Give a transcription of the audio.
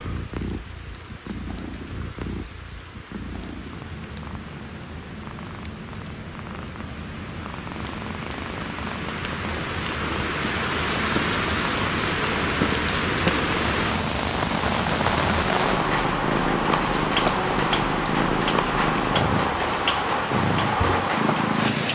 (no speech)